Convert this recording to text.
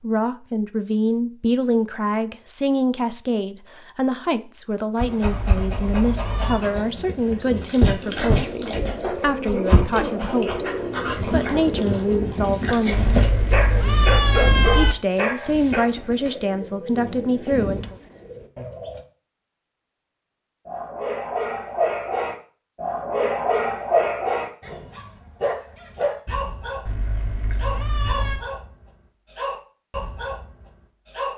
Rock and ravine, beetling crag, singing cascade, and the heights where the lightning plays and the mists hover are certainly good timber for poetry, after you have caught your poet, but nature eludes all formula. Each day the same bright British damsel conducted me through and told